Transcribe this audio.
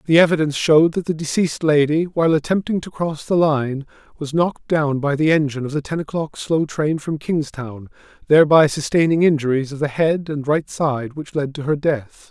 The evidence showed that the deceased lady, while attempting to cross the line, was knocked down by the engine of the 10 o'clock slow train from Kingstown, thereby sustaining injuries of the head and right side which led to her death.